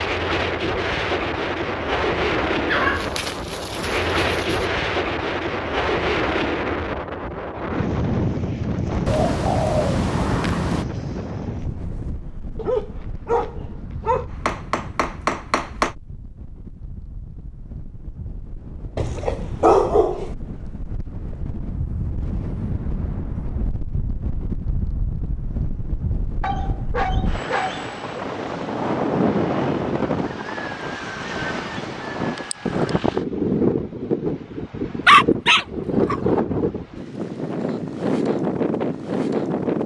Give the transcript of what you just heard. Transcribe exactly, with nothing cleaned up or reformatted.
(no speech)